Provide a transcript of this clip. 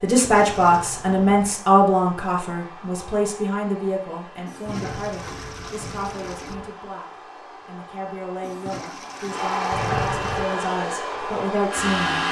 The dispatch box, an immense oblong coffer, was placed behind the vehicle and formed the heart of it. This coffer was painted black, and the cabriolet yellow, whose diamonds passed before his eyes, but without seeing them.